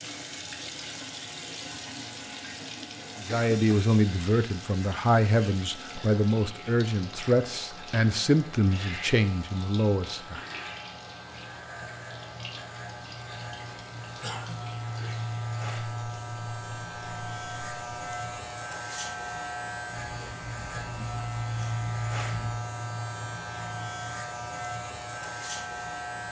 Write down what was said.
Anxiety was only diverted from the high heavens by the most urgent threats and symptoms of change in the lower sky.